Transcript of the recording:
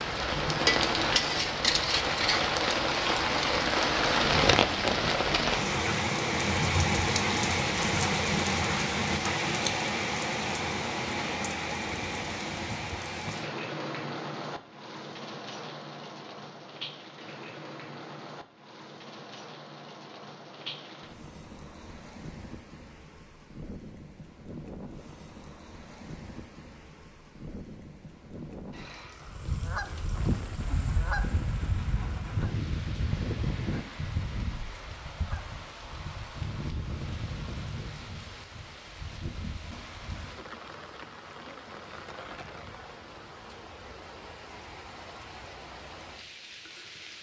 (no speech)